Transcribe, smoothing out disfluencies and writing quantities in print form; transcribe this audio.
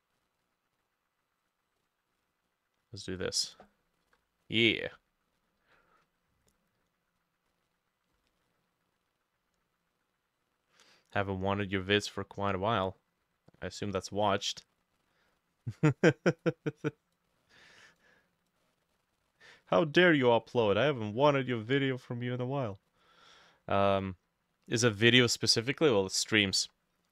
Let's do this. Yeah. Haven't wanted your vids for quite a while. I assume that's watched. How dare you upload? I haven't wanted your video from you in a while. Is a video specifically? Well, it's streams.